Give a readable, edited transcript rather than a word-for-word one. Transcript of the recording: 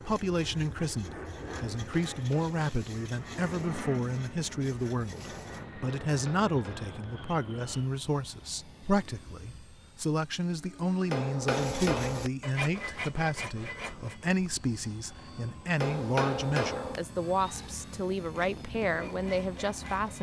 Population in Christendom has increased more rapidly than ever before in the history of the world, but it has not overtaken the progress in resources. Practically, selection is the only means of improving the innate capacity of any species in any large measure. As the wasps to leave a ripe pear when they have just fastened